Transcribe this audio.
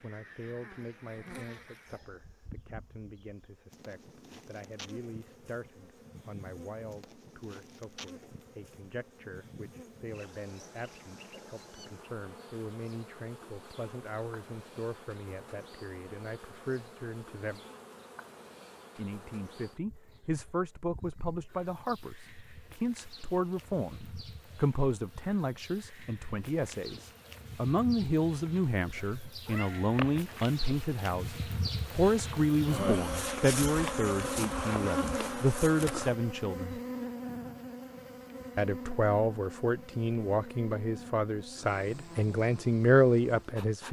When I failed to make my appearance at supper, the captain began to suspect that I had really started on my wild tour southward, a conjecture which Sailor Ben's absence helped to confirm. There were many tranquil, pleasant hours in store for me at that period, and I preferred to turn to them. In 1850, his first book was published by the Harpers, Hints Toward Reform, composed of 10 lectures and 20 essays. Among the hills of New Hampshire, in a lonely, unpainted house, Horace Greeley was born, February 3rd, 1811, the third of 7 children. Out of 12 or 14 walking by his father's side and glancing merrily up at his face,